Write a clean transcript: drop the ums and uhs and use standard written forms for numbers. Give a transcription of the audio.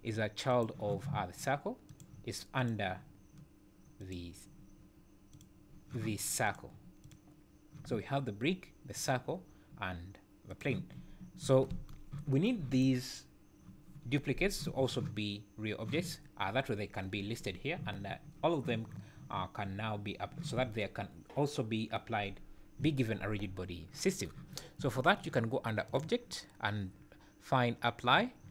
is a child of the circle. It's under the circle. So we have the brick, the circle, and the plane. So we need these duplicates to also be real objects. That way they can be listed here, and all of them can now be up, so that they can also be applied, be given a rigid body system. So for that, you can go under object and find apply,